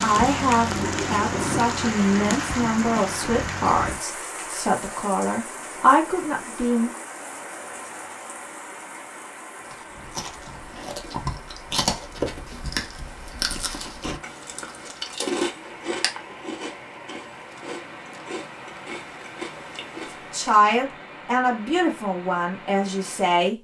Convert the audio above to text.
I have had such an immense number of sweethearts, said the caller. I could not be... child, and a beautiful one, as you say.